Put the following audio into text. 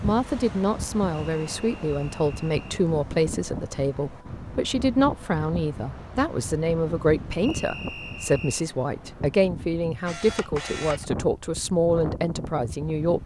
Martha did not smile very sweetly when told to make 2 more places at the table, but she did not frown either. "That was the name of a great painter," said Mrs. White, again feeling how difficult it was to talk to a small and enterprising New York